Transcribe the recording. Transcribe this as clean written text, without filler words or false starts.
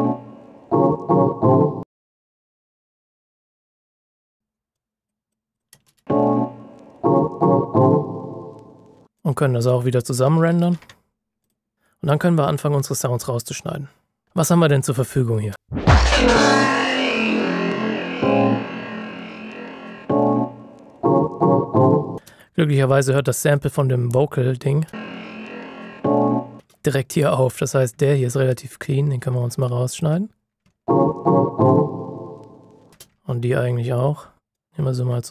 Und können das auch wieder zusammen rendern. Und dann können wir anfangen, unsere Sounds rauszuschneiden. Was haben wir denn zur Verfügung hier? Glücklicherweise hört das Sample von dem Vocal-Ding direkt hier auf. Das heißt, der hier ist relativ clean, den können wir uns mal rausschneiden. Und die eigentlich auch. Nehmen wir sie mal